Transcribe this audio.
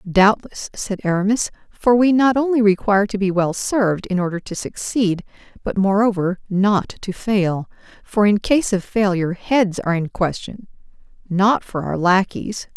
"Doubtless," said Aramis, "for we not only require to be well served in order to succeed, but moreover not to fail, for in case of failure heads are in question. Not for our lackeys,